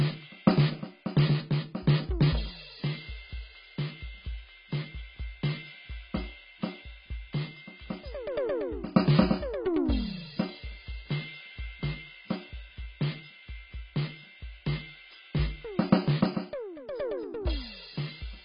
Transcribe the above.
(no speech)